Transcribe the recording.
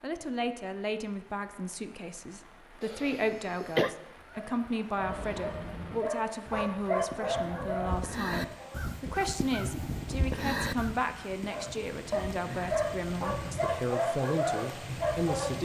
A little later, laden with bags and suitcases, the 3 Oakdale girls, accompanied by Alfredo, walked out of Wayne Hall as freshmen for the last time. The question is, do we care to come back here next year, returned Alberta grimly. As the Herald fell into, and the city